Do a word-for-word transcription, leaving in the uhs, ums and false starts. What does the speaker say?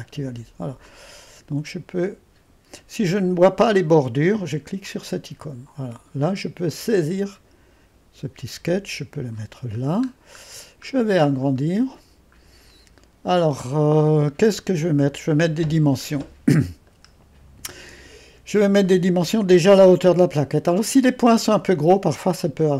Voilà. Donc je peux, si je ne vois pas les bordures, je clique sur cette icône. Voilà. Là, je peux saisir ce petit sketch, je peux le mettre là. Je vais agrandir. Alors, euh, qu'est-ce que je vais mettre? Je vais mettre des dimensions. Je vais mettre des dimensions, déjà la hauteur de la plaquette. Alors, si les points sont un peu gros, parfois ça peut